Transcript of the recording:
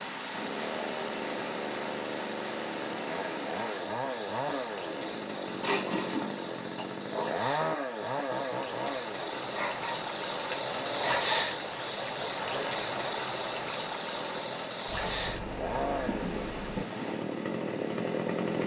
(no speech)